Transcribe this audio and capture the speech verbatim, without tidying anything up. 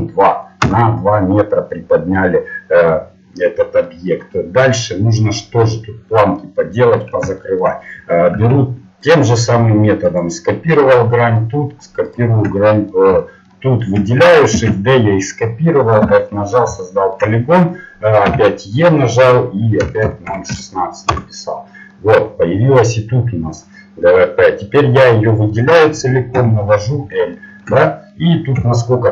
два. На два метра приподняли э, этот объект. Дальше нужно что же тут планки поделать, позакрывать. Э, беру тем же самым методом. Скопировал грань тут, скопирую грань э, тут, выделяю, Shift-D я их скопировал, опять нажал, создал полигон, э, опять E нажал и опять ноль шестнадцать написал. Вот, появилась и тут у нас ДВП. Теперь я ее выделяю целиком, навожу L. Да? И тут насколько